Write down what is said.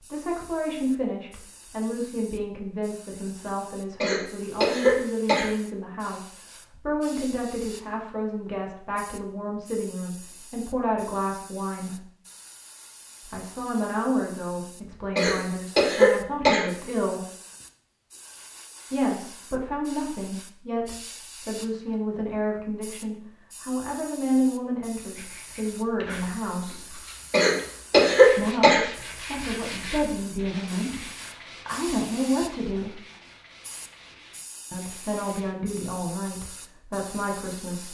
This exploration finished, and Lucian being convinced that himself and his host were the only two living beings in the house, Berwin conducted his half-frozen guest back to the warm sitting room and poured out a glass of wine. "I saw him an hour ago," explained Grinders, "and I thought he was ill." "Yes, but found nothing. Yet," said Lucian with an air of conviction, "however the man and woman entered, they were in the house." "Now, after what you said to me the other night, I don't know what to do." "Then I'll be on duty all night. That's my Christmas.